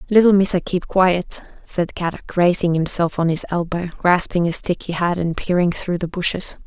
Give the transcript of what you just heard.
"Little missa, keep quiet," said Kadok, raising himself on his elbow, grasping a stick he had and peering through the bushes.